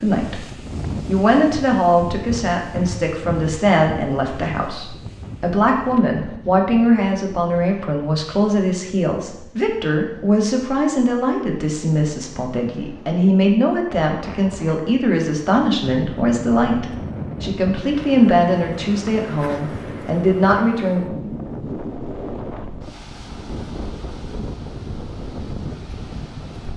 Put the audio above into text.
Good night. You went into the hall, took a hat and stick from the stand, and left the house. A black woman, wiping her hands upon her apron, was close at his heels. Victor was surprised and delighted to see Mrs. Pontellier, and he made no attempt to conceal either his astonishment or his delight. She completely abandoned her Tuesday at home and did not return.